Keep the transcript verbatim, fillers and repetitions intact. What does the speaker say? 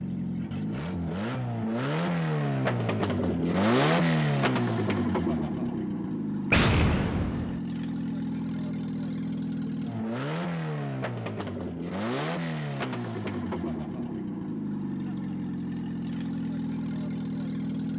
(no speech)